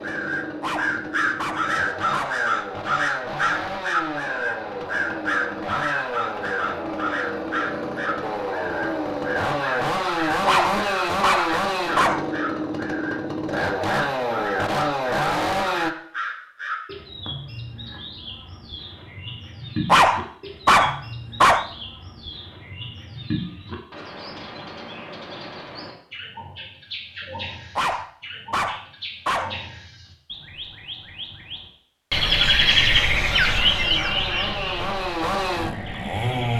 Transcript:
(no speech)